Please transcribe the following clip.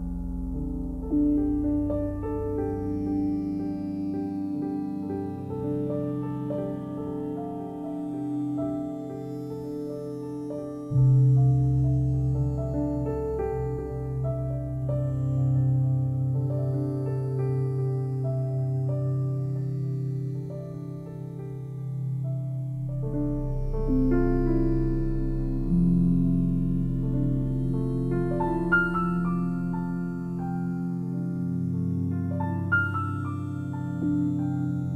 (no speech)